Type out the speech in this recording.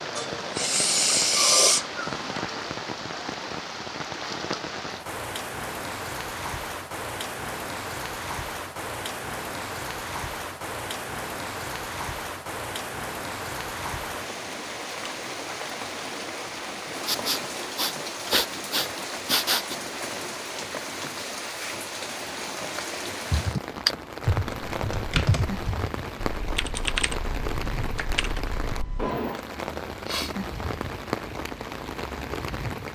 (no speech)